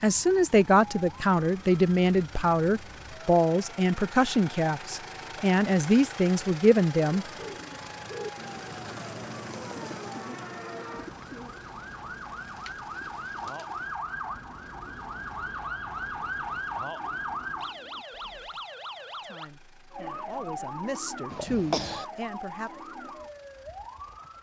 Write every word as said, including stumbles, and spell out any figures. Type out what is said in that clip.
As soon as they got to the counter, they demanded powder, balls, and percussion caps, and as these things were given them, time, and always a mister too, and perhaps